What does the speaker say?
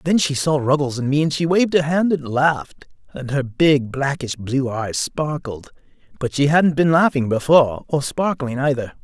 Then she saw Ruggles and me, and she waved her hand and laughed, and her big blackish blue eyes sparkled. But she hadn't been laughing before, or sparkling either.